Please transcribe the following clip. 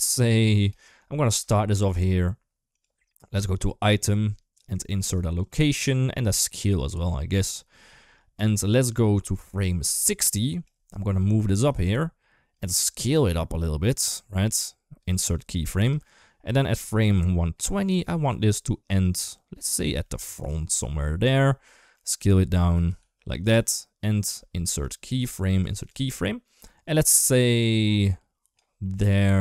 say I'm gonna start this off here. Let's go to item and insert a location and a skill as well, I guess. And let's go to frame 60. I'm gonna move this up here and scale it up a little bit, right? Insert keyframe. And then at frame 120, I want this to end, let's say at the front somewhere there. Scale it down like that and insert keyframe. And let's say there